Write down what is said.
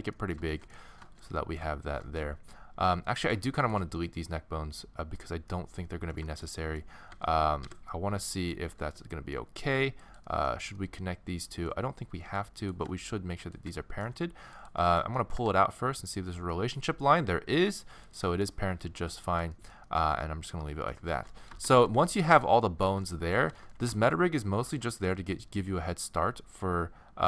it pretty big so that we have that there. Actually, I do kind of want to delete these neck bones because I don't think they're going to be necessary. I want to see if that's going to be okay. Should we connect these two? I don't think we have to, but we should make sure that these are parented. I'm going to pull it out first and see if there's a relationship line. There is, so it is parented just fine. And I'm just going to leave it like that. So once you have all the bones there, this MetaRig is mostly just there to give you a head start for